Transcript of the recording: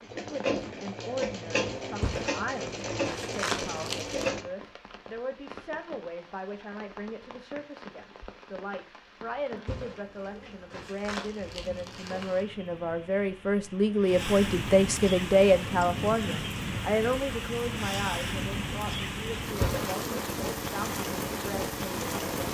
With an ordinary sunken island, said Charles the Good, there would be several ways by which I might bring it to the surface again. Delight, for I had a vivid recollection of the grand dinner given in commemoration of our very first legally appointed Thanksgiving Day in California. I had only to close my eyes and then thought the beauty of the